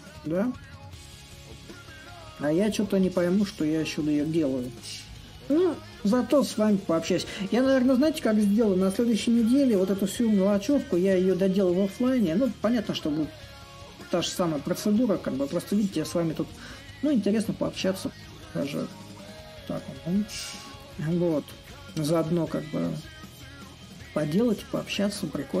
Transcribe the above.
Да? А я что-то не пойму, что я сюда делаю. Ну, зато с вами пообщаюсь. Я, наверное, знаете, как сделаю? На следующей неделе вот эту всю мелочевку, я ее доделаю в офлайне. Ну, понятно, что будет та же самая процедура, как бы, просто, видите, я с вами тут, ну, интересно пообщаться. Даже так вот. Вот. Заодно, как бы, поделать, пообщаться, прикольно.